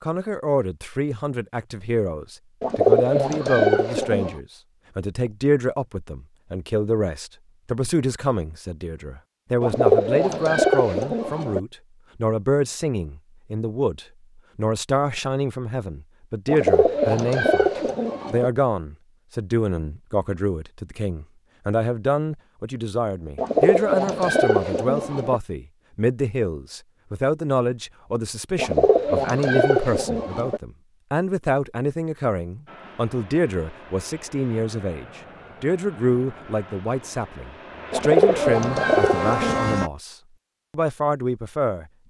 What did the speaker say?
Connachar ordered 300 active heroes to go down to the abode of the strangers and to take Deirdre up with them and kill the rest. "The pursuit is coming," said Deirdre. There was not a blade of grass growing from root, nor a bird singing in the wood, nor a star shining from heaven, but Deirdre had a name for it. "They are gone," said Duanan Gawker Druid to the king, "and I have done what you desired me." Deirdre and her foster mother dwelt in the bothy, mid the hills, without the knowledge or the suspicion of any living person about them, and without anything occurring until Deirdre was 16 years of age. Deirdre grew like the white sapling, straight and trim as the rash on the moss. By far do we prefer